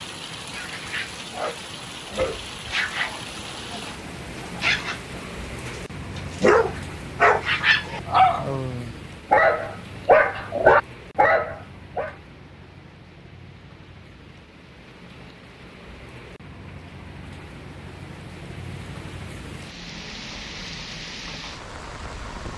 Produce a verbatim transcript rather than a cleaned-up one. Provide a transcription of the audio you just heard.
(no speech)